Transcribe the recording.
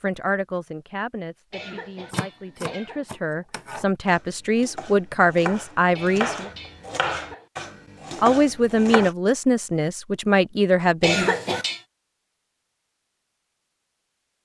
different articles in cabinets that she deemed likely to interest her, some tapestries, wood carvings, ivories, always with a mien of listlessness which might either have been